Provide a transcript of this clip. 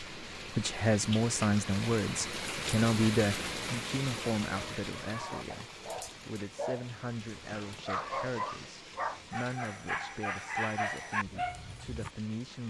which has more signs than words, cannot be the cuneiform alphabet of Assyria, with its 700 arrow-shaped characters, none of which bear the slightest affinity to the Phoenician